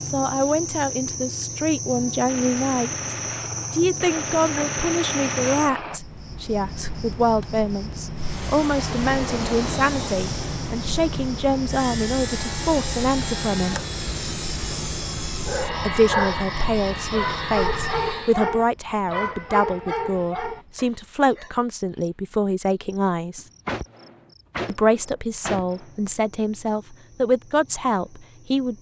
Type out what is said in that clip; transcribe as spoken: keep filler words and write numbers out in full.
So I went out into the street one January night. Do you think God will punish me for that?" she asked with wild vehemence, almost amounting to insanity, and shaking Jem's arm in order to force an answer from him. A vision of her pale sweet face, with her bright hair all bedabbled with gore, seemed to float constantly before his aching eyes. He braced up his soul and said to himself that with God's help he would